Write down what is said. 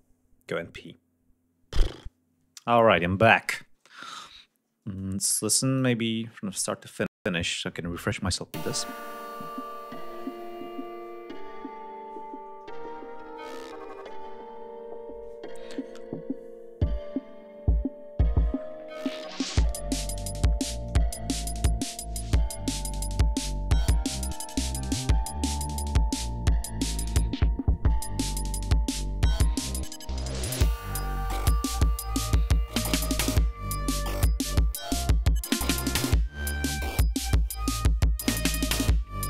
Go and pee. Alright, I'm back. Let's listen maybe from start to finish so I can refresh myself with this.